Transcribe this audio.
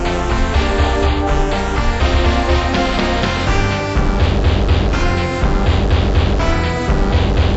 (no speech)